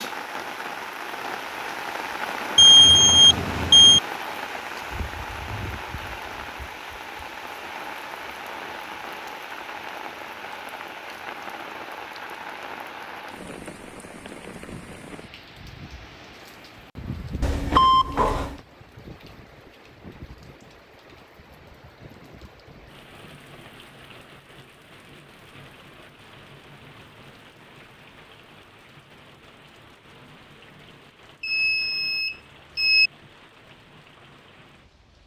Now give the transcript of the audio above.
(no speech)